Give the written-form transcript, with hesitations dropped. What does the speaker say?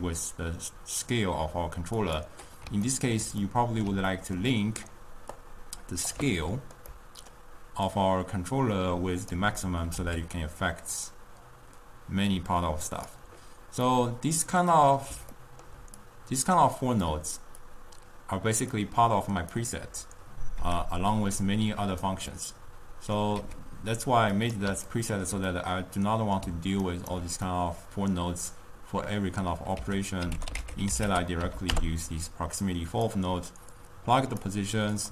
with the scale of our controller. In this case, you probably would like to link the scale of our controller with the maximum so that you can affect many part of stuff. So this kind of 4 nodes are basically part of my preset, along with many other functions. So that's why I made that preset, so that I do not want to deal with all these kind of 4 nodes for every kind of operation. Instead, I directly use these proximity 4 nodes, plug the positions,